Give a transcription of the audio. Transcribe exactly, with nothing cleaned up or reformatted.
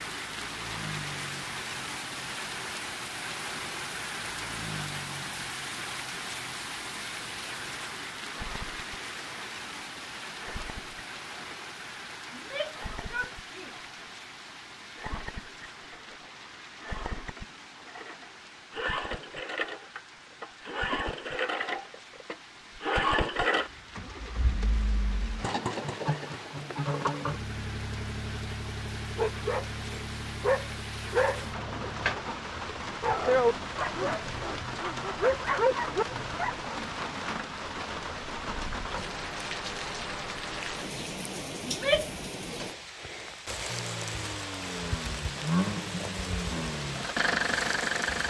(no speech)